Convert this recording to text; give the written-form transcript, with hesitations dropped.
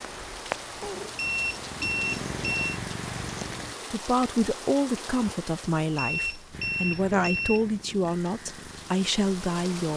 To part with all the comfort of my life, and whether I told it you or not, I shall die yours.